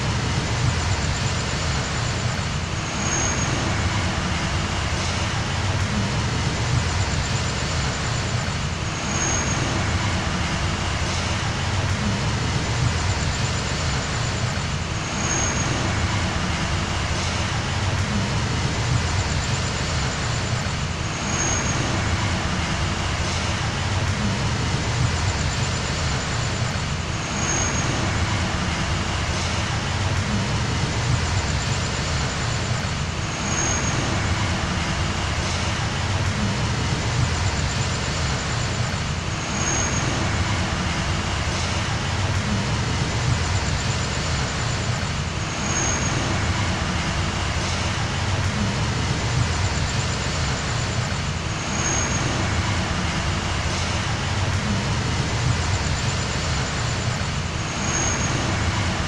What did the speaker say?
(no speech)